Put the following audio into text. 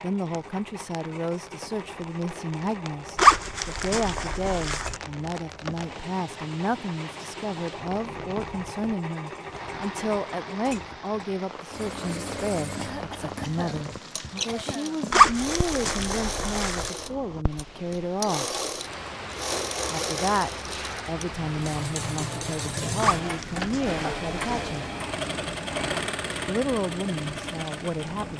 Then the whole countryside arose to search for the missing Agnes. But day after day, and night after night passed, and nothing was discovered of or concerning her, until at length all gave up the search in despair, except her mother, although she was nearly convinced now that the poor woman had carried her off. After that, every time the man heard the monkey play the guitar, he would come near and try to catch him. The little old woman saw what had happened